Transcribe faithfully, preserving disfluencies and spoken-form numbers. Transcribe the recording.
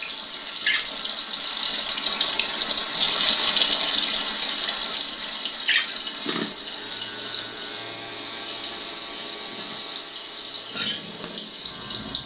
(no speech)